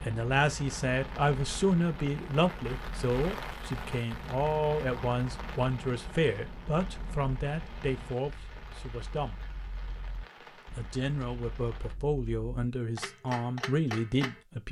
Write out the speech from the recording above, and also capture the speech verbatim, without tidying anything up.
And the lassie said, I would sooner be lovely. So she became all at once wondrous fair. But from that day forth she was dumb. A general with a portfolio under his arm really did appear.